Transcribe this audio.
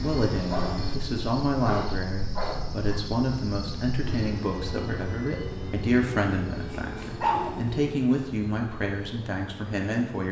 Well, Adele, this is all my library, but it's one of the most entertaining books that were ever written. My dear friend and benefactor, in taking with you my prayers and thanks for him and for